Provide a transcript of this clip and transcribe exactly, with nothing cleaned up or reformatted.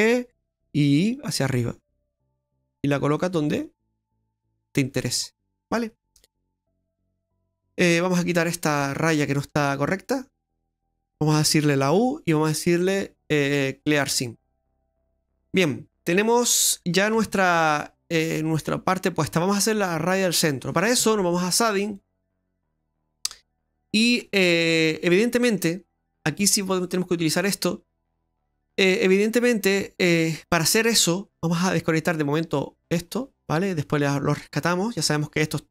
y hacia arriba. Y la colocas donde te interese, ¿vale? Eh, vamos a quitar esta raya que no está correcta. Vamos a decirle la U y vamos a decirle eh, Clear Sim. Bien, tenemos ya nuestra, eh, nuestra parte puesta. Vamos a hacer la raya del centro. Para eso nos vamos a Shading. Y eh, evidentemente, aquí sí podemos, tenemos que utilizar esto. Eh, evidentemente, eh, para hacer eso, vamos a desconectar de momento esto, ¿vale? Después lo rescatamos. Ya sabemos que esto